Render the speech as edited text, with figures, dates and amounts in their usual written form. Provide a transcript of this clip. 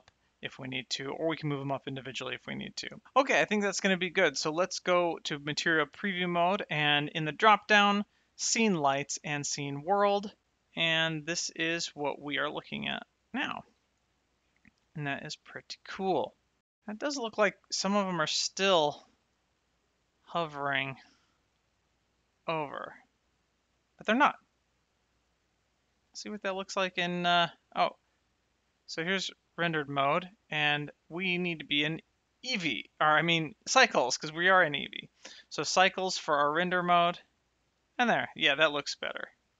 if we need to, or we can move them up individually if we need to. Okay, I think that's going to be good. So let's go to material preview mode, and in the drop down, scene lights and scene world, and this is what we are looking at now. And that is pretty cool. It does look like some of them are still hovering over, but they're not. See what that looks like in, oh, so here's rendered mode, and we need to be in Eevee, or I mean cycles, because we are in Eevee. So cycles for our render mode, and there, yeah, that looks better.